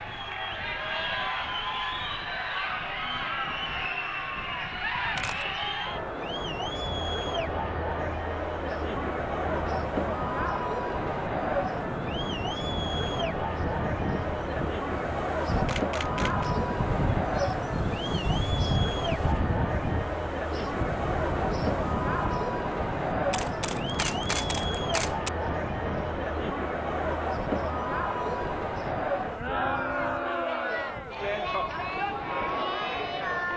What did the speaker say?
(no speech)